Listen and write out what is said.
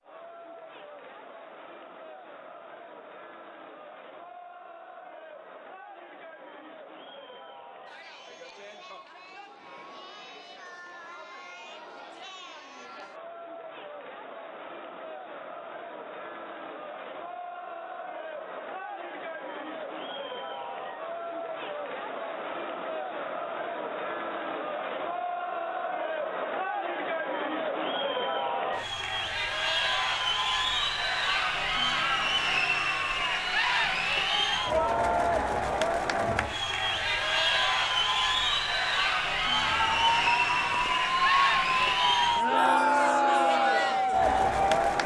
(no speech)